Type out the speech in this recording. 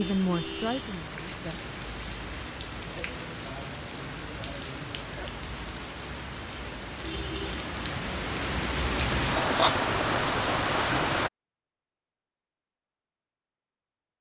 Even more striking.